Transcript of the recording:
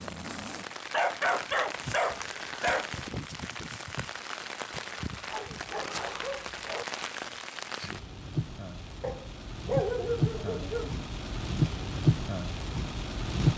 (no speech)